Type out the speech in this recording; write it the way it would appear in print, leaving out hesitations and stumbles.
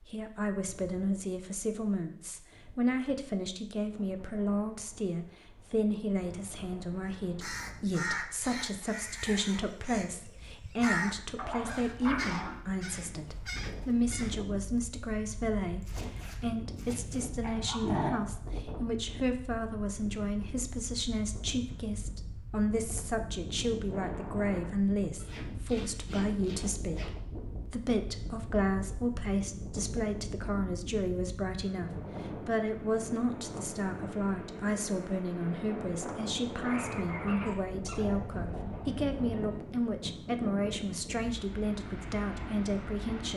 "Here," I whispered in his ear for several minutes. When I had finished, he gave me a prolonged stare. Then he laid his hand on my head. Yet such a substitution took place that evening, I insisted. The messenger was Mr. Gray's valet, and its destination the house in which her father was enjoying his position as chief guest. On this subject she'll be like the grave unless forced by you to speak. The bit of glass or paste displayed to the coroner's jury was bright enough, but it was not the star of light I saw burning on her breast as she passed me on her way to the alcove. He gave me a look in which admiration was strangely blended with doubt and apprehension.